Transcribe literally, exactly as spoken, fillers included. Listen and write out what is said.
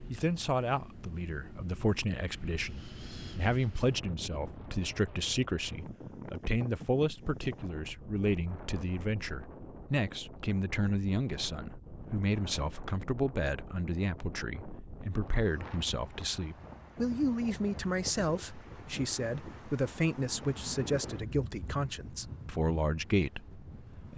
He then sought out the leader of the fortunate expedition, and having pledged himself to the strictest secrecy, obtained the fullest particulars relating to the adventure. Next came the turn of the youngest son, who made himself a comfortable bed under the apple tree, and prepared himself to sleep. "Will you leave me to myself?" she said, with a faintness which suggested a guilty conscience. Before a large gate,